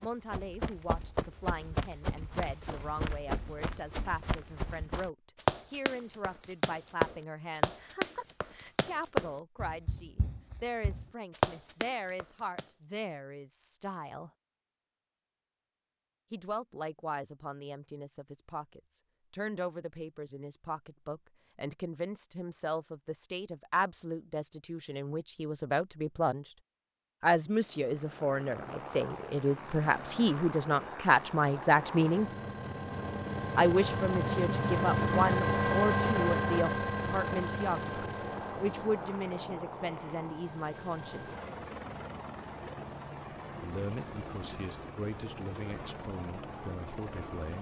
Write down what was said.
Montalais, who watched the flying pen and read the wrong way upwards as fast as her friend wrote, here interrupted by clapping her hands. "Capital!" cried she. "There is frankness, there is heart, there is style." He dwelt likewise upon the emptiness of his pockets, turned over the papers in his pocket-book, and convinced himself of the state of absolute destitution in which he was about to be plunged. "As monsieur is a foreigner, I say, it is perhaps he who does not catch my exact meaning. I wish for monsieur to give up 1 or 2 of the apartments he occupies, which would diminish his expenses and ease my conscience." We learn it because he is the greatest living exponent of Père Fauchelevent,